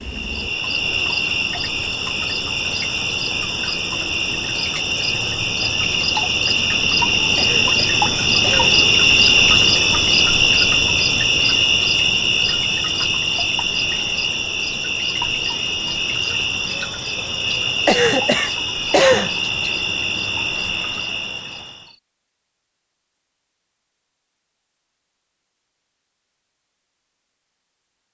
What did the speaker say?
(no speech)